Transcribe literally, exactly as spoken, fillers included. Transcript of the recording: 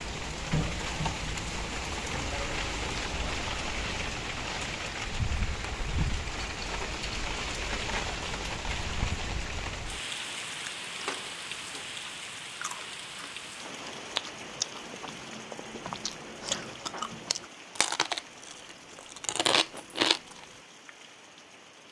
(no speech)